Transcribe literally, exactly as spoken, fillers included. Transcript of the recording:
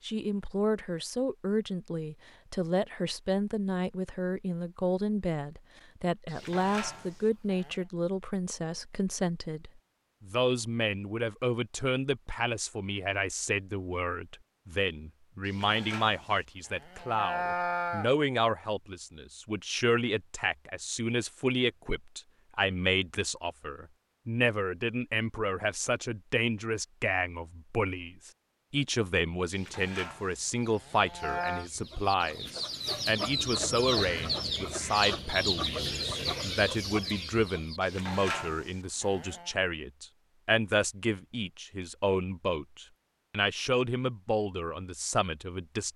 She implored her so urgently to let her spend the night with her in the golden bed that at last the good-natured little princess consented. Those men would have overturned the palace for me had I said the word. Then, reminding my hearties that Clow, knowing our helplessness, would surely attack as soon as fully equipped, I made this offer. Never did an emperor have such a dangerous gang of bullies. Each of them was intended for a single fighter and his supplies, and each was so arranged with side paddle wheels that it would be driven by the motor in the soldier's chariot, and thus give each his own boat. And I showed him a boulder on the summit of a distant